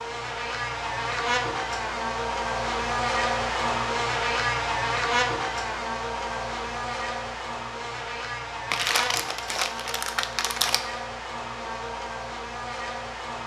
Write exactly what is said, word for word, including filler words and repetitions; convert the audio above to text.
(no speech)